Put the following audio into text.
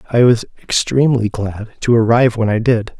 I was extremely glad to arrive when I did.